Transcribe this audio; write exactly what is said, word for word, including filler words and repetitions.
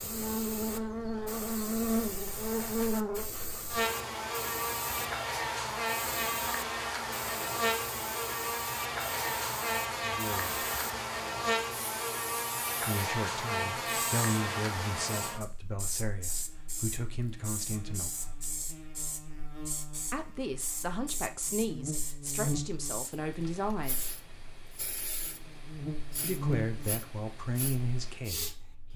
In a short time, Gelimer delivered himself up to Belisarius, who took him to Constantinople. At this, the hunchback sneezed, stretched himself, and opened his eyes. He declared that while praying in his cave,